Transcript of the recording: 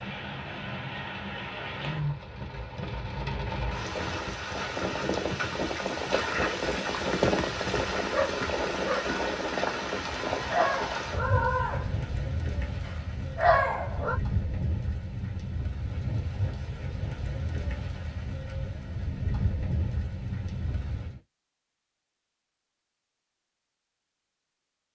(no speech)